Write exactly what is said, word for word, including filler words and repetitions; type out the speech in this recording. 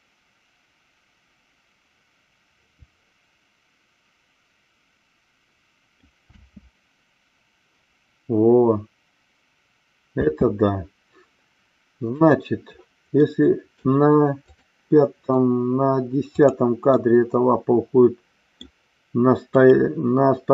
О, это да. Значит, если на пятом, на десятом кадре эта лапа уходит на, сто... на